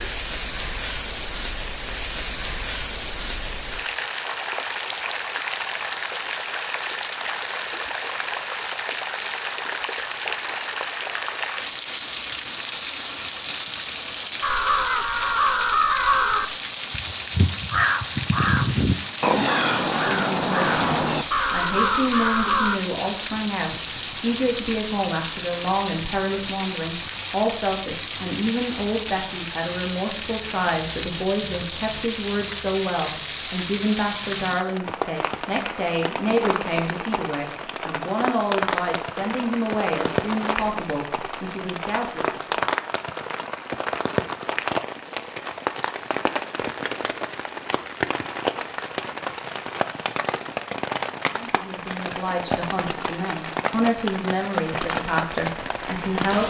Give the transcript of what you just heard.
Eager to be at home after their long and perilous wandering, all selfish, and even old Becky had a remorseful sigh for the boy who had kept his word so well and given back their darling's steak. Next day, neighbours came to see the work, and one and all advised sending him away as soon as possible, since he was doubtless obliged to hunt the men. Honour to his memory, said the pastor, as he held